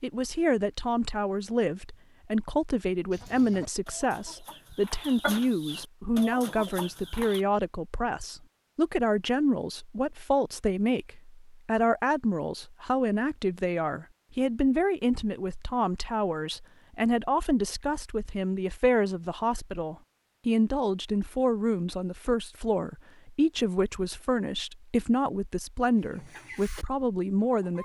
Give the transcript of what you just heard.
It was here that Tom Towers lived, and cultivated with eminent success the 10th Muse, who now governs the periodical press. Look at our generals, what faults they make. At our admirals, how inactive they are. He had been very intimate with Tom Towers, and had often discussed with him the affairs of the hospital. He indulged in 4 rooms on the first floor, each of which was furnished, if not with the splendor, with probably more than the